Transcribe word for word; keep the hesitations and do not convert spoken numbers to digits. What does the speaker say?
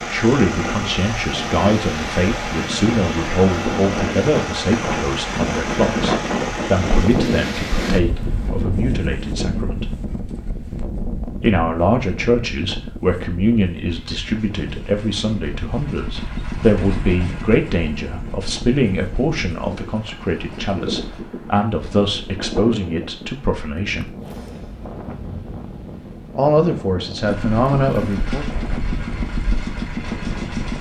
Surely the conscientious guides of the faith would sooner withhold altogether the sacred host from their flocks than permit them to partake of a mutilated sacrament. In our larger churches, where communion is distributed every Sunday to hundreds, there would be great danger of spilling a portion of the consecrated chalice and of thus exposing it to profanation. All other forces have phenomena of report